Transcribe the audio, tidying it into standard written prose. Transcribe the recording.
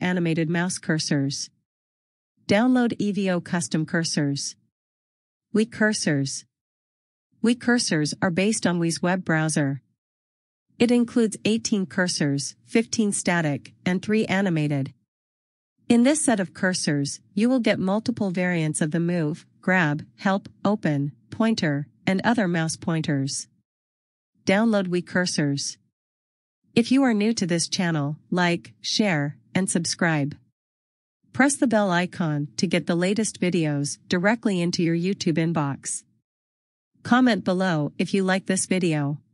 animated mouse cursors. Download EVO custom cursors. Wii cursors. Wii cursors are based on Wii's web browser. It includes 18 cursors, 15 static, and 3 animated. In this set of cursors, you will get multiple variants of the move, grab, help, open, pointer, and other mouse pointers. Download Wii cursors. If you are new to this channel, like, share, and subscribe. Press the bell icon to get the latest videos directly into your YouTube inbox. Comment below if you like this video.